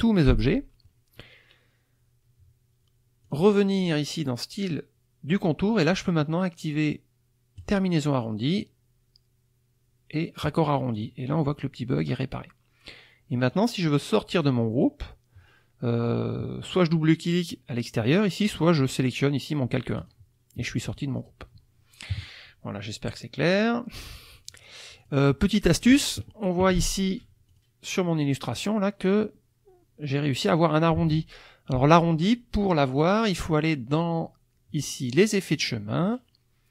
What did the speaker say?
tous mes objets, revenir ici dans style du contour, et là je peux maintenant activer terminaison arrondie et raccord arrondi. Et là on voit que le petit bug est réparé. Et maintenant si je veux sortir de mon groupe, soit je double-clique à l'extérieur ici, soit je sélectionne ici mon calque 1. Et je suis sorti de mon groupe. Voilà, j'espère que c'est clair. Petite astuce, on voit ici sur mon illustration là que j'ai réussi à avoir un arrondi. Alors l'arrondi, pour l'avoir, il faut aller dans ici les effets de chemin,